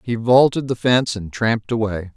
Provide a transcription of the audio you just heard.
He vaulted the fence and tramped away.